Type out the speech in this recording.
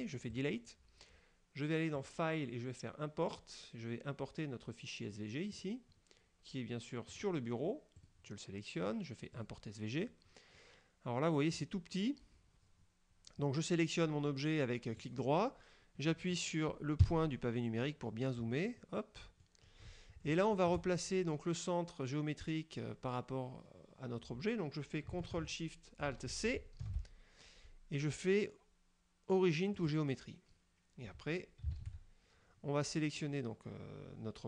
je fais delete, je vais aller dans File et je vais faire Import, je vais importer notre fichier SVG ici, qui est bien sûr sur le bureau, je le sélectionne, je fais Import SVG. Alors là, vous voyez, c'est tout petit, donc je sélectionne mon objet avec un clic droit, j'appuie sur le point du pavé numérique pour bien zoomer, hop. Et là, on va replacer donc le centre géométrique par rapport à notre objet. Donc je fais CTRL-SHIFT-ALT-C et je fais Origin to Géométrie. Et après, on va sélectionner donc notre